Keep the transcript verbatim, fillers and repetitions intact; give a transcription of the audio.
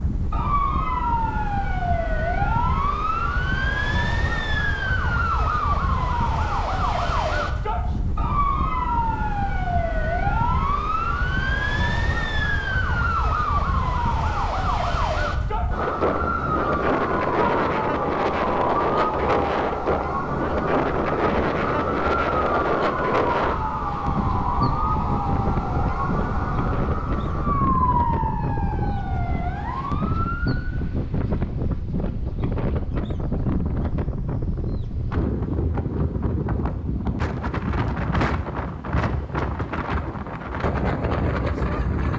(no speech)